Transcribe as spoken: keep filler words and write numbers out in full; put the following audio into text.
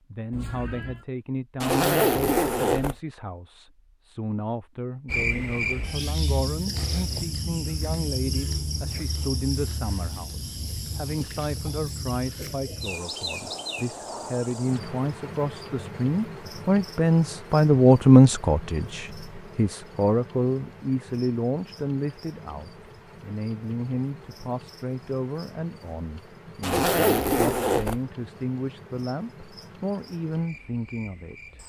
then how they had taken it down to Dempsey's house, soon after going over to Llangorren and seizing the young lady as she stood in the summer house, having stifled her cries by chloroform. This carried him twice across the stream, where it bends by the waterman's cottage, his oracle easily launched and lifted out, enabling him to pass straight over and on, not saying to extinguish the lamp, nor even thinking of it.